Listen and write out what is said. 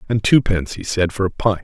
"And 2 pence," he said, "for a pint."